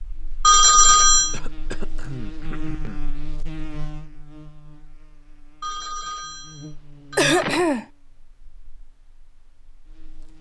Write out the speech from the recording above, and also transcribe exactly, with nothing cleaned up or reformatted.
(no speech)